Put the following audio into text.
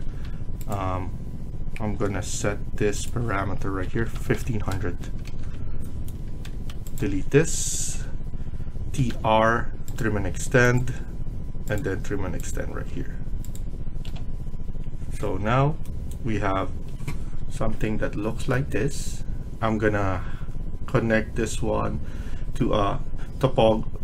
I'm gonna set this parameter right here, 1500. Delete this, TR, trim and extend, and then trim and extend right here. So now we have something that looks like this. I'm gonna connect this one to a